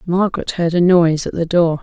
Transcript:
Margaret heard a noise at the door.